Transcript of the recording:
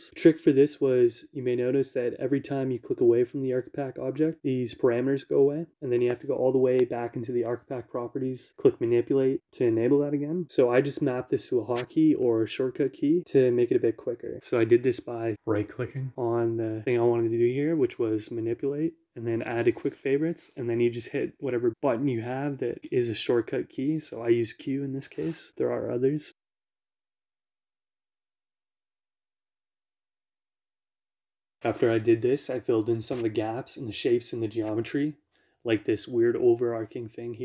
The trick for this was, you may notice that every time you click away from the Archipack object, these parameters go away, and then you have to go all the way back into the Archipack properties, click manipulate to enable that again. So I just mapped this to a hotkey or a shortcut key to make it a bit quicker. So I did this by right-clicking on the thing I wanted to do here, which was manipulate, and then add to quick favorites, and then you just hit whatever button you have that is a shortcut key. So I use Q in this case. There are others. After I did this, I filled in some of the gaps in the shapes and the geometry, like this weird overarching thing here.